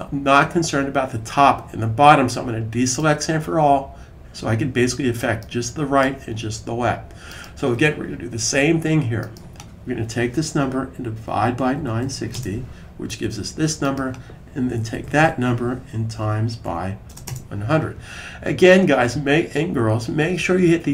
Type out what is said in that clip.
I'm not concerned about the top and the bottom, so I'm going to deselect Sand for All so I can basically affect just the right and just the left. So again, we're going to do the same thing here. We're going to take this number and divide by 960, which gives us this number, and then take that number and times by 100. Again, guys and girls, make sure you hit the